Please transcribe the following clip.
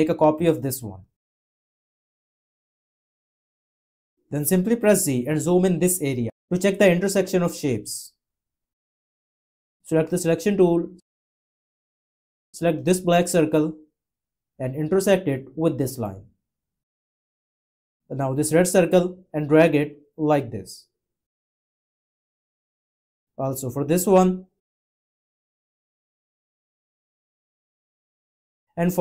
take a copy of this one. Then simply press Z and zoom in this area to check the intersection of shapes. Select the selection tool, select this black circle and intersect it with this line. And now this red circle and drag it like this. Also for this one. And for